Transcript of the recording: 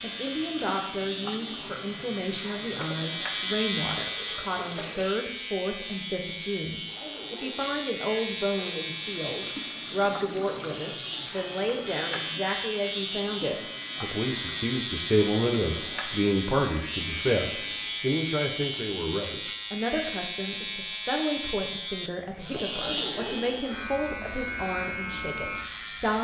An Indian doctor used for inflammation of the eyes rainwater, caught on the 3rd, 4th, and 5th of June. If you find an old bone in the field, rub the wart with it, then lay it down exactly as you found it. The police accused the stablemen of being party to the theft, in which I think they were right. Another custom is to steadily point a finger at the hiccougher, or to make him hold up his arm and shake it. Stop